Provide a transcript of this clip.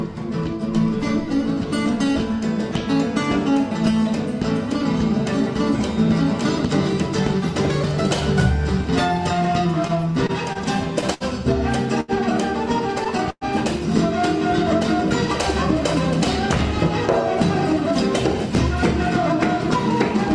(no speech)